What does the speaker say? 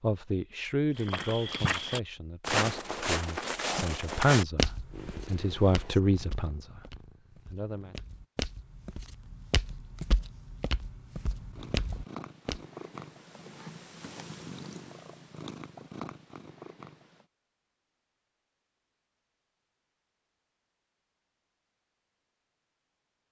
of the shrewd and droll conversation that passed between Sancho Panza and his wife Teresa Panza, and other men.